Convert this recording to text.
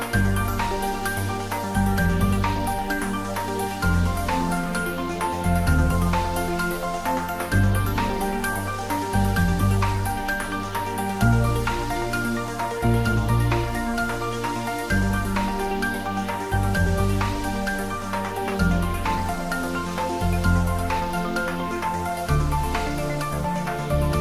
(no speech)